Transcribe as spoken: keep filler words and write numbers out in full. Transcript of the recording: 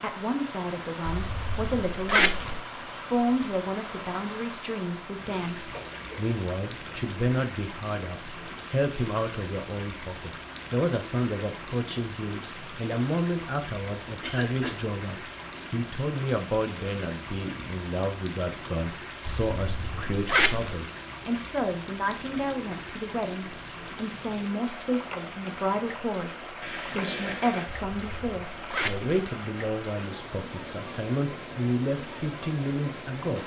At one side of the run was a little lake, formed where one of the boundary streams was dammed. Meanwhile, should Bernard be hard up, help him out of your own pocket. There was a sound of approaching heels, and a moment afterwards a carriage drove up. He told me about Bernard being in love with that girl, so as to create trouble. And so the nightingale went to the wedding, and sang more sweetly in the bridal chorus than she had ever sung before. I waited below while you spoke with Sir Simon, and he left fifteen minutes ago.